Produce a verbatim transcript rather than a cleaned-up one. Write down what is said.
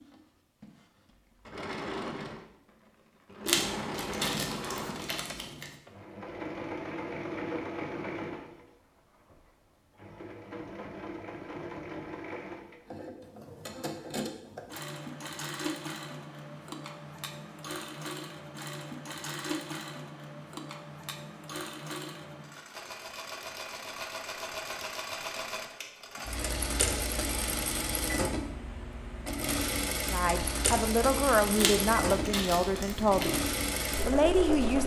Have a little girl who did not look any older than Toby. The lady who used